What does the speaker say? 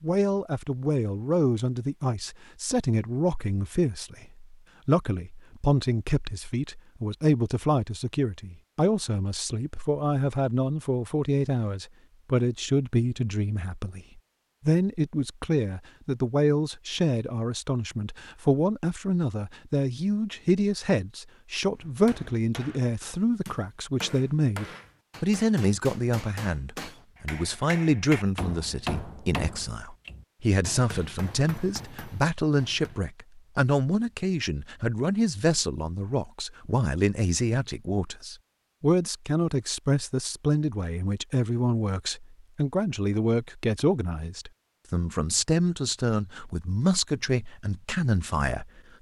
Whale after whale rose under the ice, setting it rocking fiercely. Luckily, Ponting kept his feet and was able to fly to security. I also must sleep, for I have had none for 48 hours, but it should be to dream happily. Then it was clear that the whales shared our astonishment, for one after another their huge, hideous heads shot vertically into the air through the cracks which they had made. But his enemies got the upper hand, and he was finally driven from the city in exile. He had suffered from tempest, battle and shipwreck, and on one occasion had run his vessel on the rocks while in Asiatic waters. Words cannot express the splendid way in which everyone works, and gradually the work gets organized. Them from stem to stern with musketry and cannon fire,